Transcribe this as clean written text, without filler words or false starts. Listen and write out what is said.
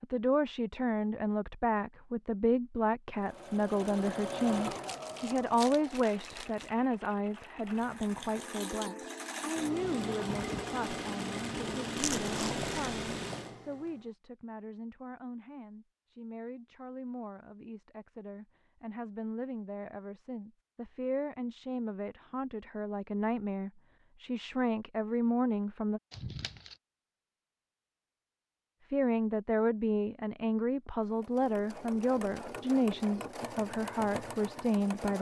At the door she turned and looked back, with the big black cat snuggled under her chin. He had always wished that Anna's eyes had not been quite so black. "I knew you would make a fuss, Anna, because you don't Charlie, so we just took matters into our own hands." She married Charlie Moore of East Exeter, and has been living there ever since. The fear and shame of it haunted her like a nightmare. She shrank every morning from the fearing that there would be an angry, puzzled letter from Gilbert. The imaginations of her heart were stained by